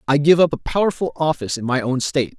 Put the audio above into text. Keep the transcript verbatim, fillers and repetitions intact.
I give up a powerful office in my own state.